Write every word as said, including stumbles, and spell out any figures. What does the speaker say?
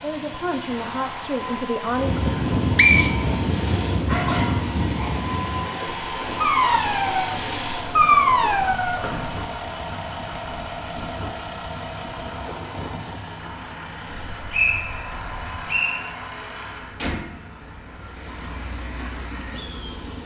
There was a punch from the hot street into the awning.